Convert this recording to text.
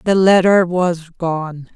The letter was gone.